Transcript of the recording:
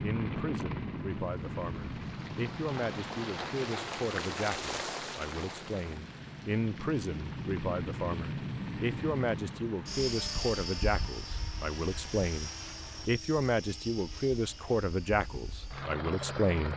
"In prison," replied the farmer. "If your majesty will clear this court of the jackals, I will explain." "In prison," replied the farmer. "If your majesty will clear this court of the jackals, I will explain." "If your majesty will clear this court of the jackals, I will explain."